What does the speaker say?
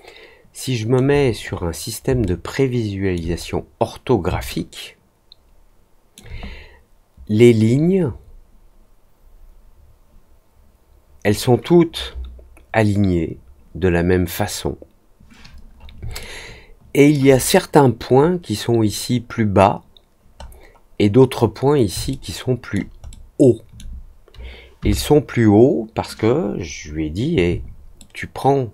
Si je me mets sur un système de prévisualisation orthographique, les lignes, elles sont toutes alignées de la même façon. Et il y a certains points qui sont ici plus bas et d'autres points ici qui sont plus hauts. Ils sont plus hauts parce que je lui ai dit, tu prends